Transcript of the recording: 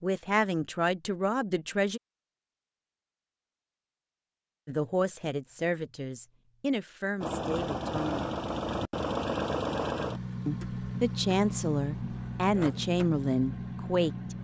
with having tried to rob the treasure. The horse-headed servitors, in a firm, stable tone. The chancellor and the chamberlain quaked